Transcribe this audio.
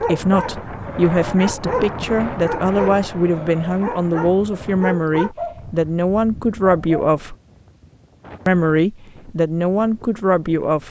If not, you have missed a picture that otherwise would have been hung on the walls of your memory that no one could rob you of.